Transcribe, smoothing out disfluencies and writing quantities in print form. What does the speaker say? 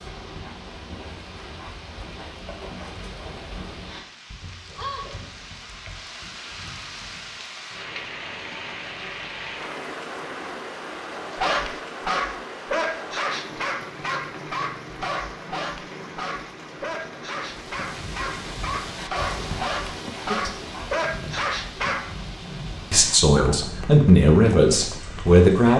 Soils and near rivers, where the ground